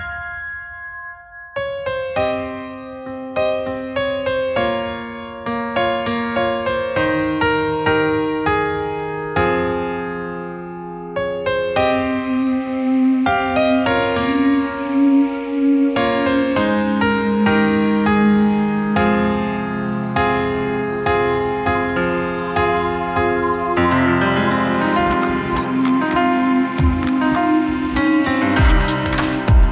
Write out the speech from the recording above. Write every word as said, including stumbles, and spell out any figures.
(no speech)